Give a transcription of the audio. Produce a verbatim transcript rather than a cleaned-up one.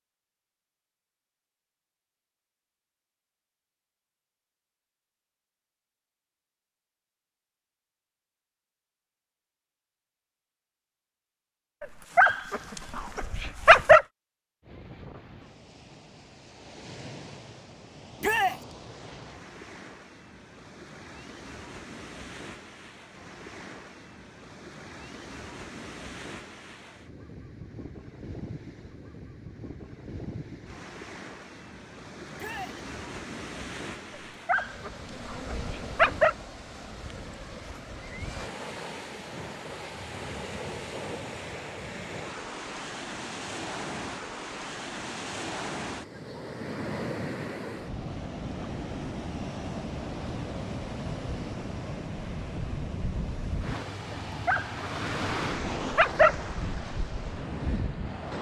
(no speech)